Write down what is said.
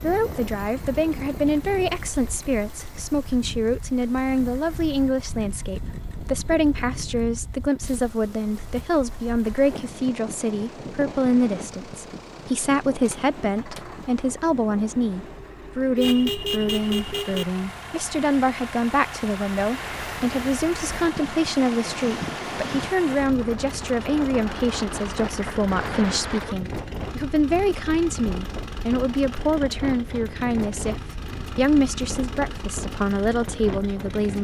Throughout the drive, the banker had been in very excellent spirits, smoking cheroots and admiring the lovely English landscape. The spreading pastures, the glimpses of woodland, the hills beyond the grey cathedral city, purple in the distance. He sat with his head bent and his elbow on his knee, brooding. Mr. Dunbar had gone back to the window and had resumed his contemplation of the street, but he turned round with a gesture of angry impatience as Joseph Wilmot finished speaking. "You have been very kind to me, and it would be a poor return for your kindness if..." Young mistress's breakfast upon a little table near the blazing